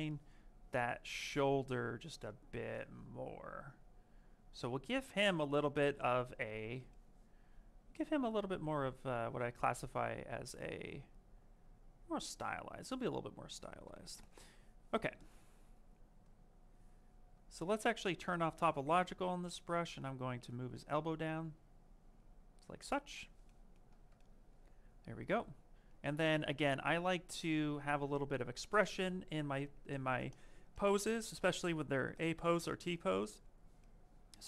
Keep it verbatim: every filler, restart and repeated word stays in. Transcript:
that shoulder just a bit more. So we'll give him a little bit of a, give him a little bit more of uh, what I classify as a more stylized. It'll be a little bit more stylized. Okay. So let's actually turn off topological on this brush, and I'm going to move his elbow down. It's like such. There we go. And then again, I like to have a little bit of expression in my in my poses, especially when they're A pose or T pose.